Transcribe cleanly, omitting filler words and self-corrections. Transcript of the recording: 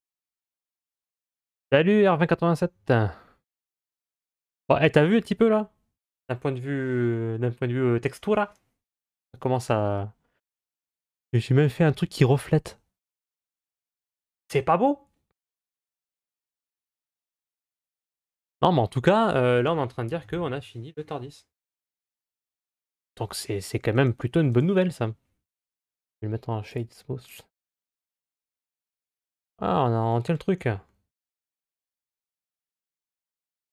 Salut R2087. Bon, t'as vu un petit peu là? D'un point de vue texture là? Ça commence à. J'ai même fait un truc qui reflète. C'est pas beau? Non, mais en tout cas, là on est en train de dire qu'on a fini le Tardis. Donc c'est quand même plutôt une bonne nouvelle ça. Je vais le mettre en shade smooth. Ah, on tient le truc.